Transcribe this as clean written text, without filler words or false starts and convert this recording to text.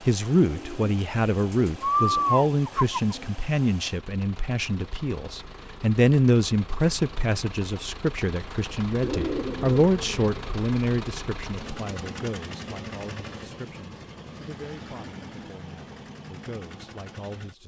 His root, what he had of a root, was all in Christian's companionship and impassioned appeals, and then in those impressive passages of Scripture that Christian read to him. Our Lord's short preliminary description of the Bible goes, like all his descriptions, to the very bottom of the whole matter. It goes, like all his